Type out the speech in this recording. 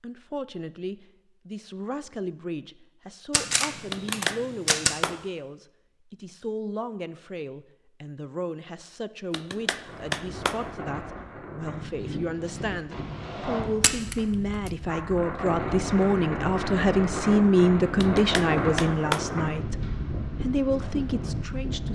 Unfortunately, this rascally bridge has so often been blown away by the gales. It is so long and frail, and the Rhone has such a width at this spot that, well, Faith, you understand. Paul will think me mad if I go abroad this morning after having seen me in the condition I was in last night. And they will think it strange to